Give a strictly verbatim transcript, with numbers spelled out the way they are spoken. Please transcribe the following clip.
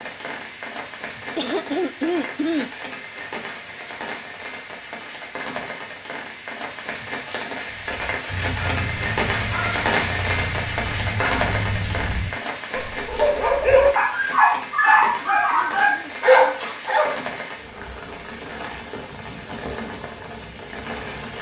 (no speech)